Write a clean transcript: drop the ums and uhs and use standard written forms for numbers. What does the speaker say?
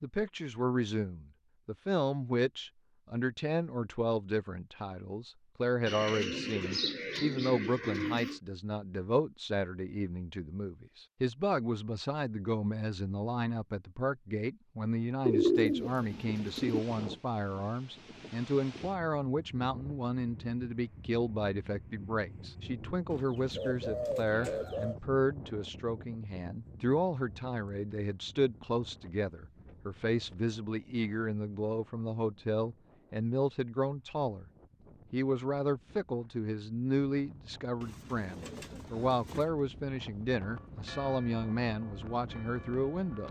The pictures were resumed. The film, which, under 10 or 12 different titles, Claire had already seen, even though Brooklyn Heights does not devote Saturday evening to the movies. His bug was beside the Gomez in the lineup at the park gate when the United States Army came to seal one's firearms and to inquire on which mountain one intended to be killed by defective brakes. She twinkled her whiskers at Claire and purred to a stroking hand. Through all her tirade, they had stood close together, her face visibly eager in the glow from the hotel, and Milt had grown taller. He was rather fickle to his newly discovered friend, for while Claire was finishing dinner, a solemn young man was watching her through a window.